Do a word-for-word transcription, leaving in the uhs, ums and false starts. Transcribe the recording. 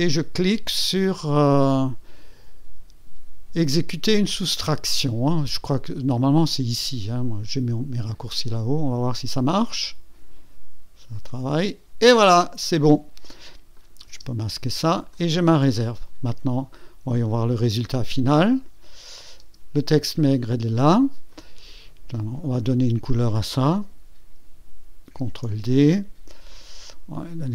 et je clique sur euh, exécuter une soustraction. Hein. Je crois que normalement c'est ici. Hein. Moi j'ai mes, mes raccourcis là-haut. On va voir si ça marche. Ça travaille. Et voilà, c'est bon. Je peux masquer ça et j'ai ma réserve. Maintenant, voyons voir le résultat final. Le texte maigre est là. On va donner une couleur à ça. contrôle D. Ouais,